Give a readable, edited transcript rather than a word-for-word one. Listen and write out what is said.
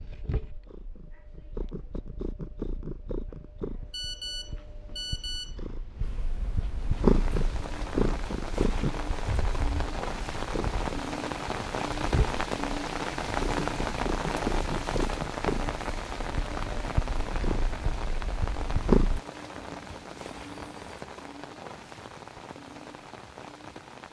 (no speech)